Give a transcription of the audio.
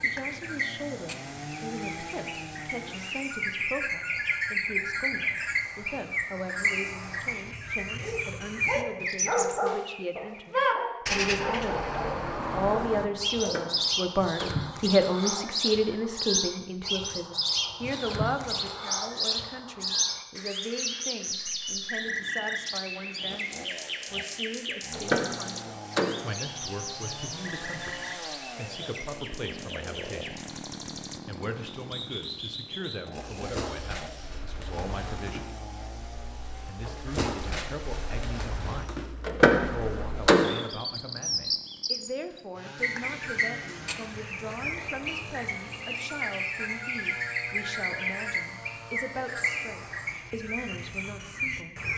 He jostled his shoulder in an attempt to catch a sight of his profile, and he exclaimed, without, however, raising his tone: chance had unsealed the gate through which he had entered, and it was evident all the other sewer mouths were barred. He had only succeeded in escaping into a prison. Here the love of the cow or the country is a vague thing intended to satisfy one's vanity or soothe a stingy conscience. My next work was to view the country and seek a proper place for my habitation, and where to store my goods to secure them from whatever might happen. This was all my provision, and this threw me into terrible agonies of mind. For a while I ran about like a madman. It therefore does not prevent me from withdrawing from his presence a child whom he, we shall imagine, is about to strike. His manners were not simple.